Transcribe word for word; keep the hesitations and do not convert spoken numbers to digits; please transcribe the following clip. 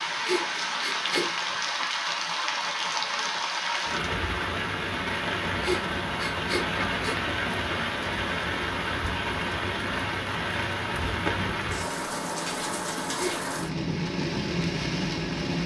(no speech)